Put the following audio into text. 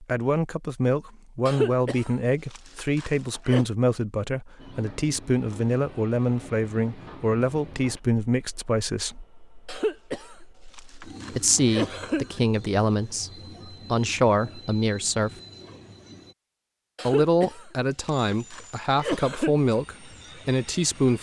Add 1 cup of milk, 1 well-beaten egg, 3 tablespoons of melted butter, and a teaspoon of vanilla or lemon flavouring, or a level teaspoon of mixed spices. At sea, the king of the elements. On shore, a mere serf. A little at a time, a half cupful milk, and a teaspoon